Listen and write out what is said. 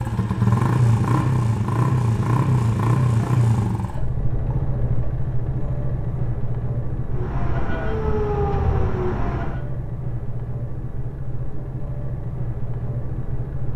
(no speech)